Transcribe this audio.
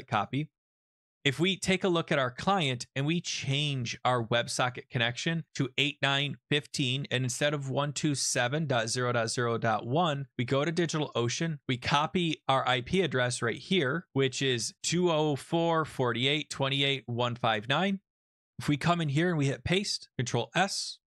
copy. If we take a look at our client and we change our WebSocket connection to 8915, and instead of 127.0.0.1, we go to DigitalOcean, we copy our IP address right here, which is 204.48.28.159. If we come in here and we hit paste, Control S,